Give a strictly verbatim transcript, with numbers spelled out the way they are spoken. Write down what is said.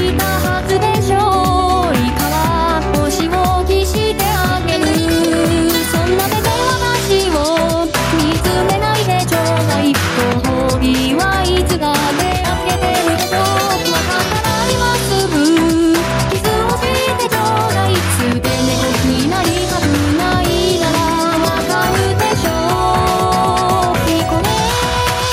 (no speech)